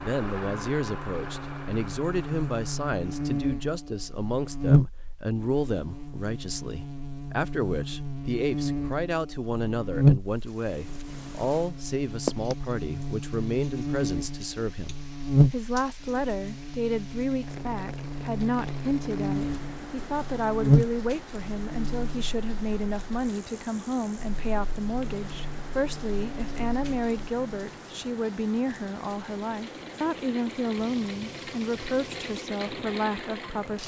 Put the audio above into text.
Then the wazirs approached, and exhorted him by signs to do justice amongst them, and rule them righteously. After which, the apes cried out to one another and went away, all save a small party which remained in presence to serve him. His last letter, dated 3 weeks back, had not hinted at it. He thought that I would really wait for him until he should have made enough money to come home and pay off the mortgage. Firstly, if Anna married Gilbert, she would be near her all her life, not even feel lonely, and reproached herself for lack of proper